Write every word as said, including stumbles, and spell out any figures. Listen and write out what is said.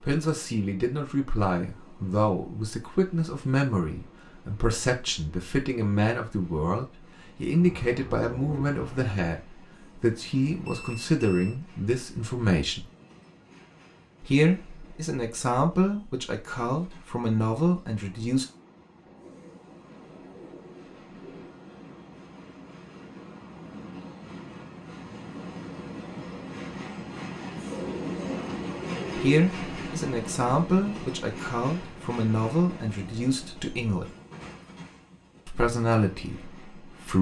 Prince Vasili did not reply, though with the quickness of memory and perception befitting a man of the world, he indicated by a movement of the head that he was considering this information. Here is an example which I culled from a novel and reduced. Here is an example which I culled from a novel and reduced to English. Personality.